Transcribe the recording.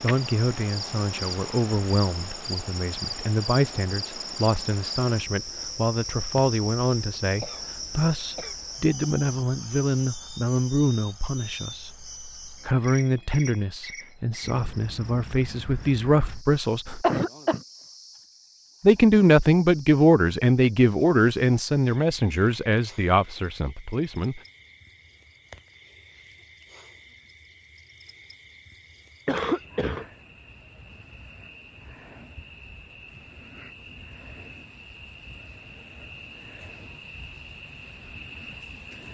Don Quixote and Sancho were overwhelmed with amazement, and the bystanders lost in astonishment, while the Trifaldi went on to say, "Thus did the benevolent villain Malambruno punish us, covering the tenderness and softness of our faces with these rough bristles." They can do nothing but give orders, and they give orders and send their messengers as the officer sent the policeman.